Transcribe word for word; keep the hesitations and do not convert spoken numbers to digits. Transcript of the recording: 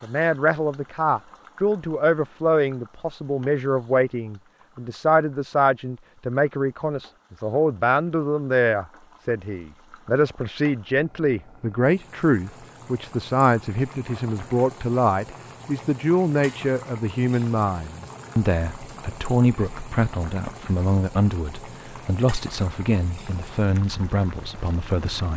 The mad rattle of the car filled to overflowing the possible measure of waiting, and decided the sergeant to make a reconnaissance. "There's a whole band of them there," said he. "Let us proceed gently." The great truth which the science of hypnotism has brought to light is the dual nature of the human mind. And there a tawny brook prattled out from among the underwood, and lost itself again in the ferns and brambles upon the further side.